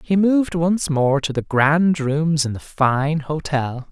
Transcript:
he moved once more to the grand rooms in the fine hotel.